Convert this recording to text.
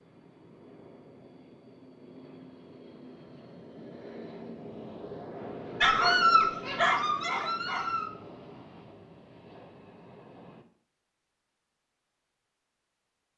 (no speech)